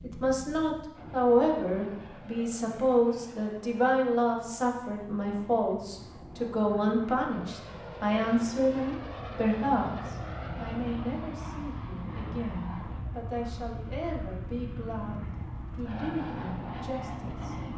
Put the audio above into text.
It must not, however, be supposed that divine love suffered my faults to go unpunished. I answer them, perhaps I may never see him again, but I shall ever be glad to do him justice.